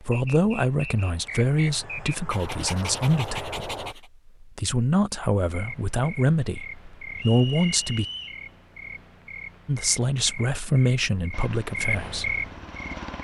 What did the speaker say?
For although I recognized various difficulties in this undertaking, these were not, however, without remedy, nor wants to be the slightest reformation in public affairs.